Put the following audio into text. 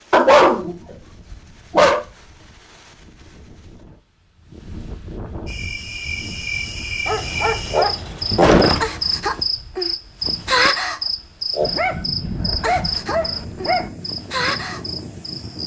(no speech)